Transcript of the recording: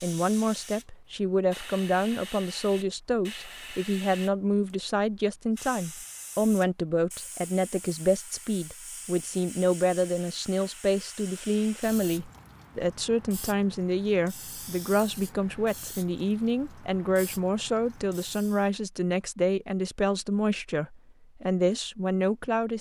In one more step, she would have come down upon the soldier's toes if he had not moved aside just in time. On went the boat at Netteke's best speed, which seemed no better than a snail's pace to the fleeing family. At certain times in the year, the grass becomes wet in the evening and grows more so till the sun rises the next day and dispels the moisture, and this when no cloud is